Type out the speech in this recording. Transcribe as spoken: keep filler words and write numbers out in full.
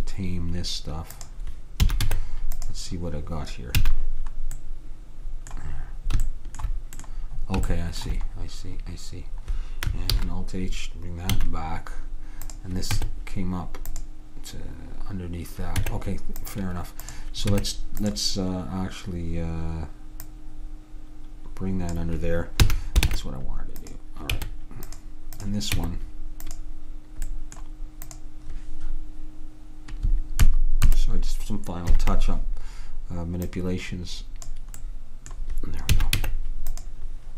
tame this stuff. Let's see what I got here. Okay, I see, I see, I see. And Alt H to bring that back. And this came up to underneath that. Okay, fair enough. So let's let's uh, actually uh, bring that under there. That's what I wanted to do. All right. And this one, so just some final touch-up uh, manipulations. There we go.